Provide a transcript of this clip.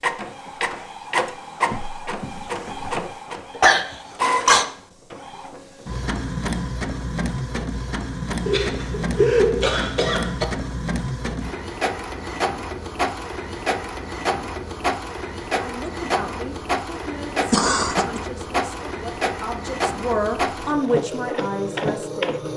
On which my eyes rested.